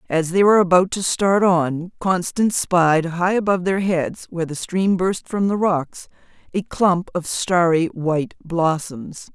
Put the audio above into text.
As they were about to start on, Constance spied high above their heads, where the stream burst from the rocks, a clump of starry white blossoms.